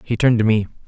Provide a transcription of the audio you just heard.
He turned to me.